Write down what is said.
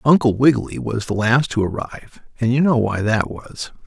Uncle Wiggily was the last to arrive, and you know why that was.